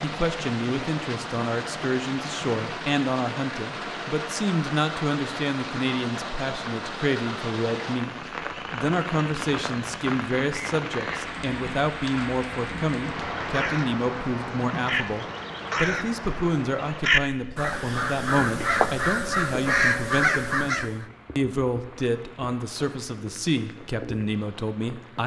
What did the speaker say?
He questioned me with interest on our excursions ashore and on our hunting, but seemed not to understand the Canadian's passionate craving for red meat. Then our conversation skimmed various subjects, and without being more forthcoming, Captain Nemo proved more affable. But if these Papuans are occupying the platform at that moment, I don't see how you can prevent them from entering. Evil did on the surface of the sea, Captain Nemo told me.